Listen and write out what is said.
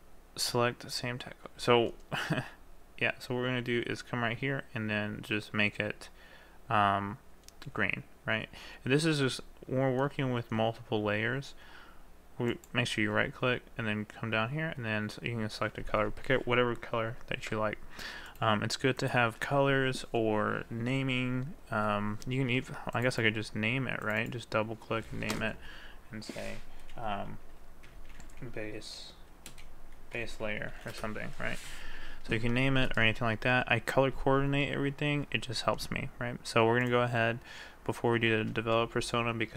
select the same tag. So yeah, so what we're going to do is come right here and then just make it green, right? And this is just when we're working with multiple layers, make sure you right click and then come down here, and then you can select a color. Pick out whatever color that you like. It's good to have colors or naming. You can even, I guess I could just name it, right? Just double click and name it and say base layer or something, right? So you can name it or anything like that. I color coordinate everything. It just helps me, right? So we're gonna go ahead before we do the develop persona, because